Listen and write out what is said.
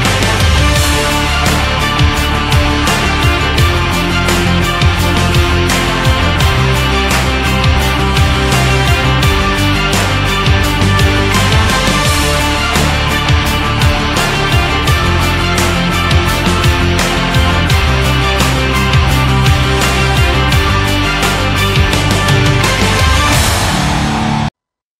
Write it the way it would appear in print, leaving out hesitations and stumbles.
(no speech)